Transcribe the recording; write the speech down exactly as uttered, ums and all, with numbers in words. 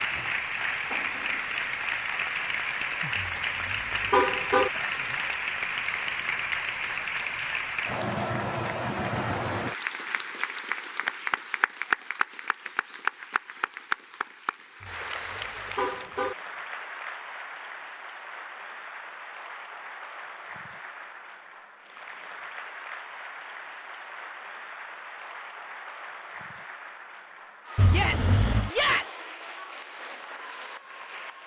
Yes!